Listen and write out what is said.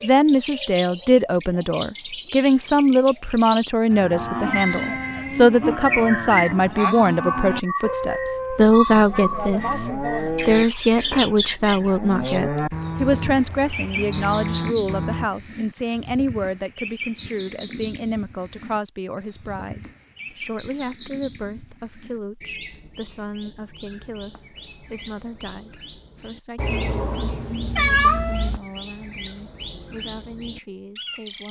Then Mrs. Dale did open the door, giving some little premonitory notice with the handle, so that the couple inside might be warned of approaching footsteps. Though thou get this, there is yet that which thou wilt not get. He was transgressing the acknowledged rule of the house in saying any word that could be construed as being inimical to Crosbie or his bride. Shortly after the birth of Kilhuch, the son of King Kilyth, his mother died. First I came to live in the all around me, without any trees, save one